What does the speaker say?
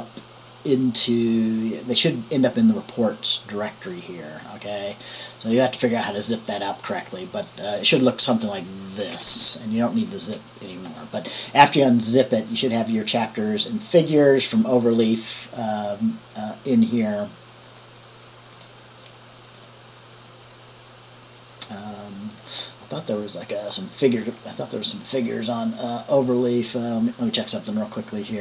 they should end up in the reports directory here, okay? So you have to figure out how to zip that up correctly, but it should look something like this, and you don't need the zip anymore. But after you unzip it, you should have your chapters and figures from Overleaf in here. I thought there was like some figures. I thought there was some figures on Overleaf. Let me check something real quickly here.